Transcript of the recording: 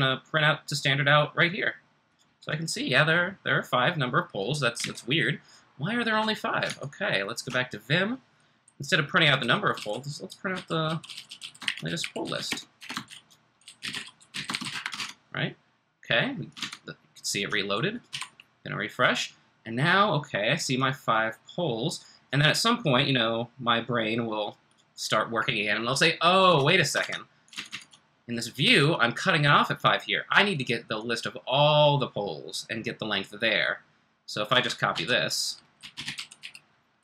going to print out to standard out right here. So I can see, yeah, there are 5 number of poles. That's weird. Why are there only 5? Okay, let's go back to Vim. Instead of printing out the number of poles, let's print out the latest pole list. Right? Okay, you can see it reloaded. Gonna refresh. And now, okay, I see my 5 poles. And then at some point, you know, my brain will start working again, and it'll say, oh, wait a second. In this view, I'm cutting it off at 5 here. I need to get the list of all the poles and get the length there. So if I just copy this,